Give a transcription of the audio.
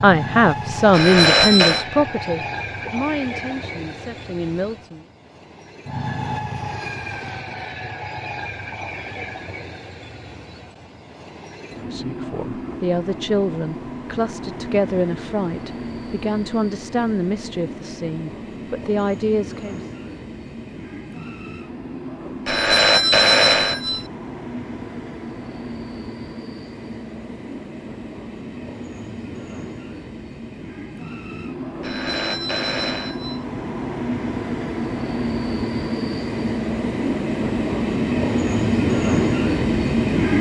I have some independent property, but my intention is settling in Milton. Seek for. The other children, clustered together in a fright, began to understand the mystery of the scene, but the ideas came.